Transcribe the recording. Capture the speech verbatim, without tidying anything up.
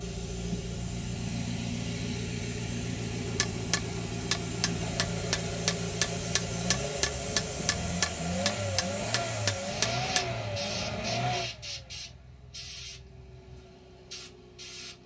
(no speech)